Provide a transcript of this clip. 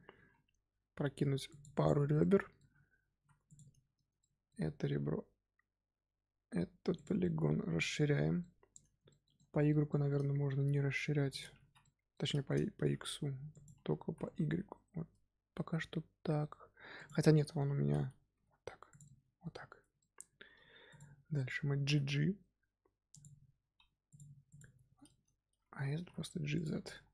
прокинуть пару ребер. Это ребро. Этот полигон расширяем. По Y, наверное, можно не расширять. Точнее, по X. Только по Y. Вот. Пока что так. Хотя нет, он у меня вот так. Вот так. Дальше мы GG. А это просто GZ.